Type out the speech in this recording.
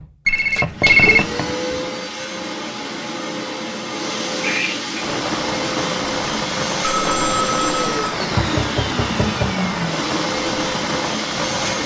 (no speech)